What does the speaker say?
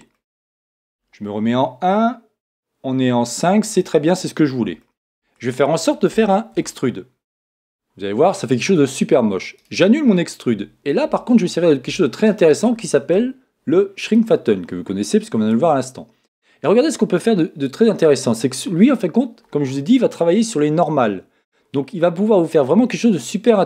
Je me remets en 1. On est en 5, c'est très bien, c'est ce que je voulais. Je vais faire en sorte de faire un extrude. Vous allez voir, ça fait quelque chose de super moche. J'annule mon extrude. Et là, par contre, je vais servir de quelque chose de très intéressant qui s'appelle le shrink fatten, que vous connaissez, puisqu'on vient de le voir à l'instant. Et regardez ce qu'on peut faire de très intéressant. C'est que lui, en fin de compte, comme je vous ai dit, il va travailler sur les normales. Donc, il va pouvoir vous faire vraiment quelque chose de super intéressant.